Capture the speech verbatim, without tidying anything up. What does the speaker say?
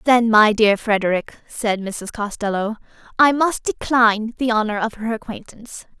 "Then, my dear Frederick," said Missus Costello, "I must decline the honour of her acquaintance.